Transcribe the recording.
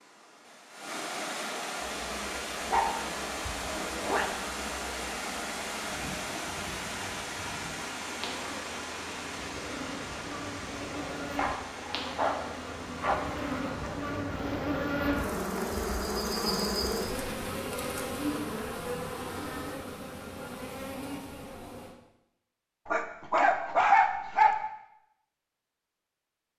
(no speech)